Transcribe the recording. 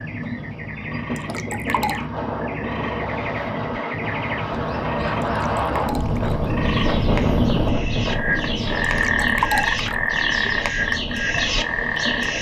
(no speech)